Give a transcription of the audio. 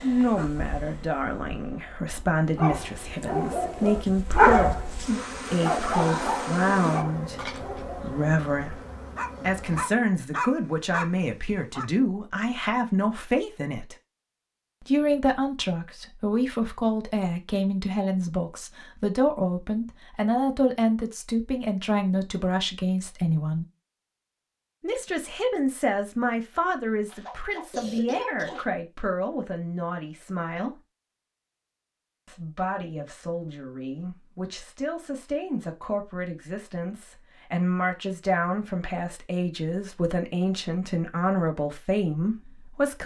No matter, darling, responded Mistress Hibbins, making Quill a profound reverence. As concerns the good which I may appear to do, I have no faith in it. During the entr'acte, a whiff of cold air came into Helen's box, the door opened, and Anatole entered stooping and trying not to brush against anyone. Mistress Hibbins says my father is the Prince of the Air, cried Pearl with a naughty smile. This body of soldiery, which still sustains a corporate existence, and marches down from past ages with an ancient and honorable fame, was